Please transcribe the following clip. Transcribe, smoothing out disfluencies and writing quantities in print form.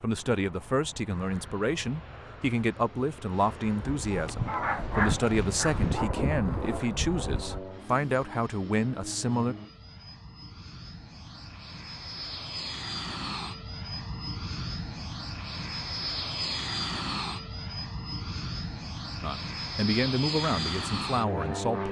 From the study of the first, he can learn inspiration. He can get uplift and lofty enthusiasm. From the study of the second, he can, if he chooses, find out how to win a similar... and began to move around to get some flour and salt.